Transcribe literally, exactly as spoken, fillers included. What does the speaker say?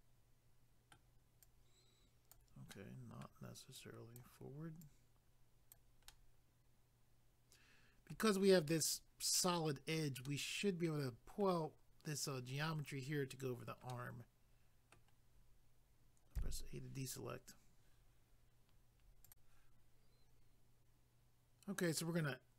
Okay, not necessarily forward. Because we have this solid edge, we should be able to pull out this uh, geometry here to go over the arm. Press A to deselect. Okay, so we're going to